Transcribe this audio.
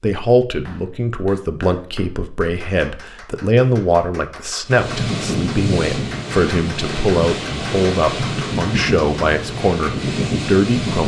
They halted, looking towards the blunt cape of Bray Head that lay on the water like the snout of a sleeping whale, for him to pull out and hold up on show by its corner, dirty,